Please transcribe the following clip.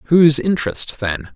Whose interest, then?